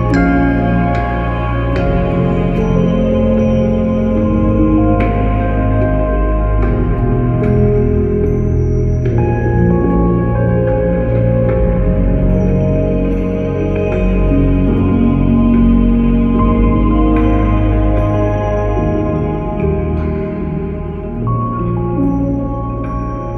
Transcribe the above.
(no speech)